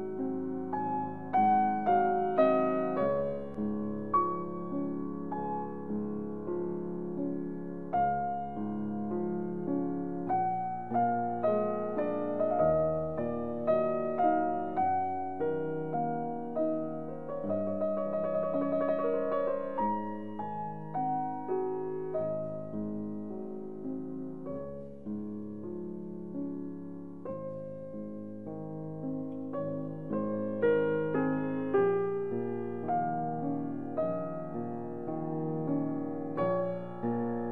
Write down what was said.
(no speech)